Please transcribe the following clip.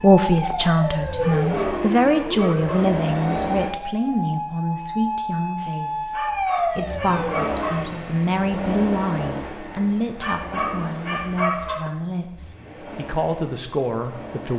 Orpheus chanted tonight. The very joy of living was writ plainly upon the sweet young face. It sparkled out of the merry blue eyes, and lit up the smile that lurked around the lips. He called to the score that to